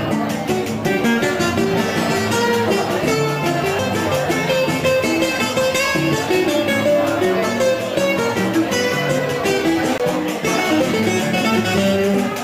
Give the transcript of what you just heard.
(no speech)